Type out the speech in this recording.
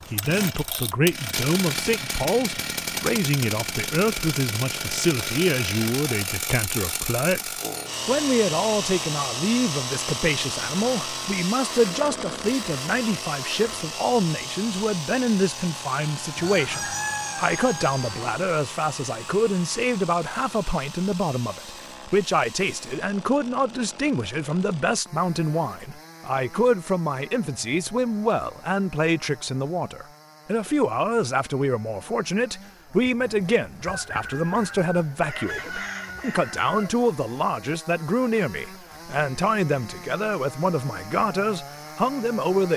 He then took the great dome of St. Paul's, raising it off the earth with as much facility as you would a decanter of claret. When we had all taken our leave of this capacious animal, we mustered just a fleet of 95 ships of all nations who had been in this confined situation. I cut down the bladder as fast as I could and saved about half a pint in the bottom of it, which I tasted and could not distinguish it from the best mountain wine. I could from my infancy swim well and play tricks in the water. In a few hours after we were more fortunate, we met again just after the monster had evacuated, and cut down 2 of the largest that grew near me, and tying them together with one of my garters, hung them over the